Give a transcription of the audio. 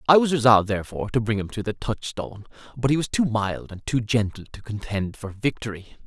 I was resolved, therefore, to bring him to the touchstone, but he was too mild and too gentle to contend for victory.